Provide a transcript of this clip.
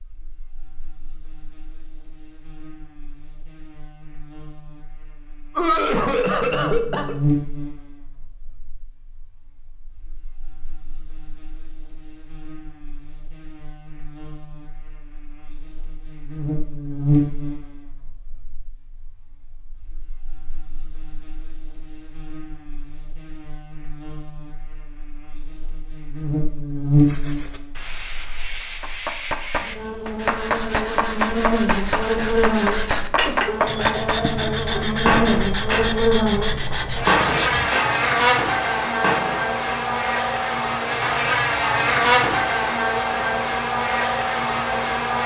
(no speech)